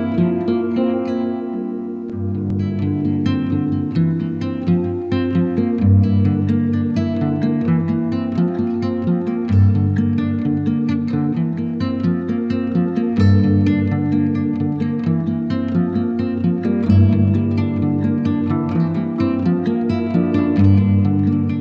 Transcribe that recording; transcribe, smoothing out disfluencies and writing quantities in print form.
(no speech)